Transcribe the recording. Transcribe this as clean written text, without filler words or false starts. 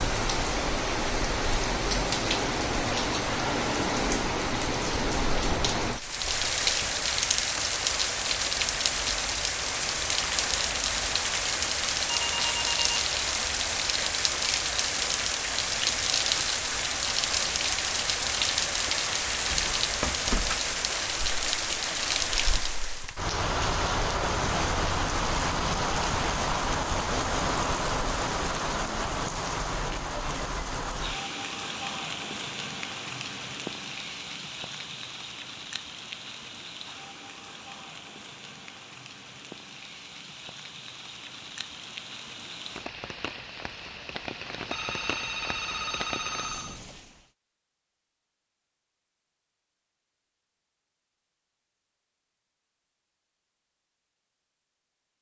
(no speech)